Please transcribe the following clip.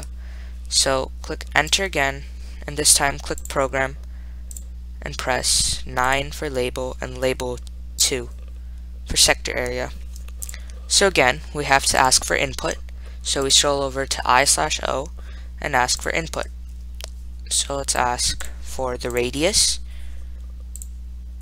So click enter again, and this time click program and press 9 for label and label 2 for sector area. So again, we have to ask for input. So we scroll over to I/O and ask for input. So let's ask for the radius,